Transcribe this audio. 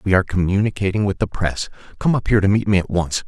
We are communicating with the press. Come up here to meet me at once.